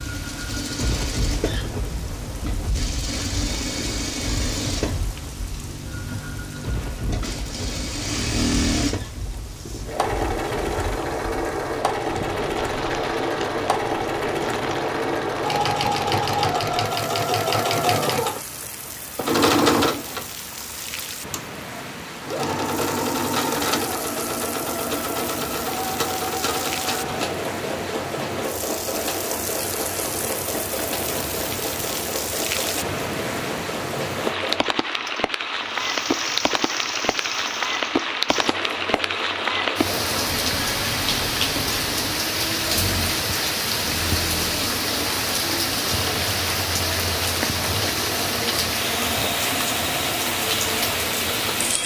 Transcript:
(no speech)